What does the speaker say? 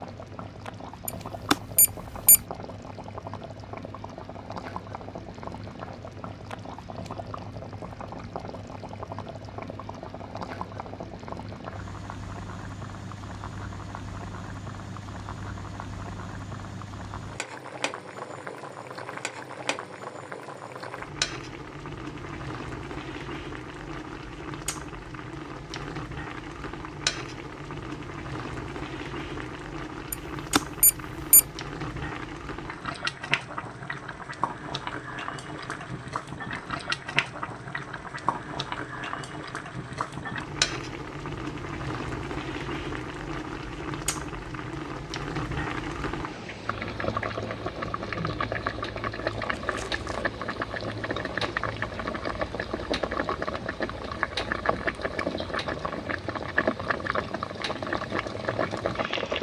(no speech)